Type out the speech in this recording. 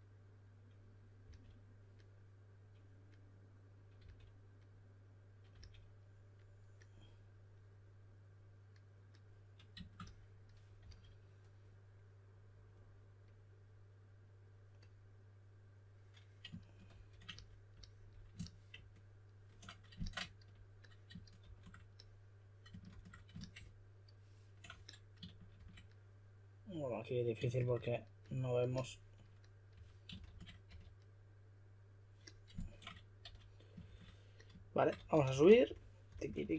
Bueno, aquí es difícil porque no vemos. Vale, vamos a subir.